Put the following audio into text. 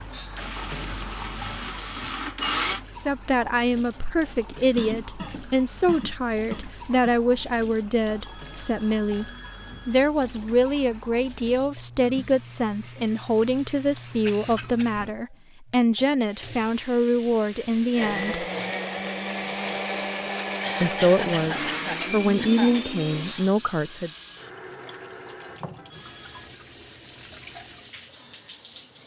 Except that I am a perfect idiot, and so tired that I wish I were dead, said Millie. There was really a great deal of steady good sense in holding to this view of the matter, and Janet found her reward in the end. And so it was, for when evening came, no carts had